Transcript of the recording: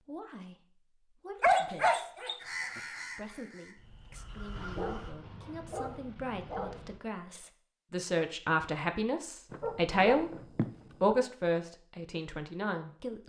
Why? What is this? Presently, exclaimed the young girl, picking up something bright out of the grass. The Search After Happiness, a Tale, August 1st, 1829.